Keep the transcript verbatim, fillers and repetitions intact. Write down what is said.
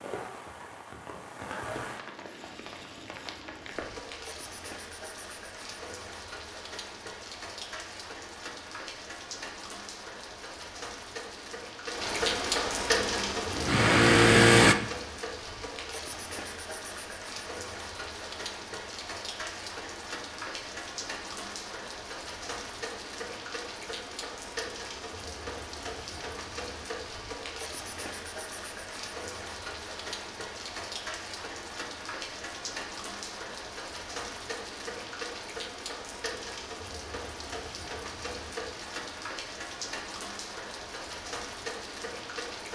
(no speech)